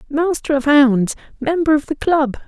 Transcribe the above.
Master of Hounds, member of the club,